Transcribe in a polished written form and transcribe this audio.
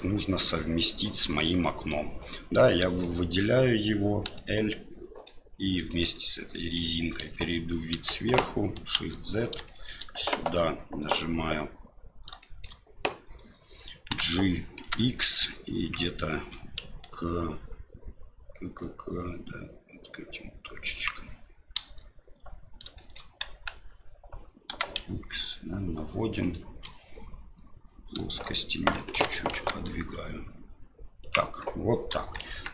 нужно совместить с моим окном. Да, я выделяю его L и вместе с этой резинкой перейду в вид сверху, Shift-Z, сюда нажимаю GX и где-то к этим точечкам X, да, наводим. Плоскости нет, чуть-чуть подвигаю. Так, вот так.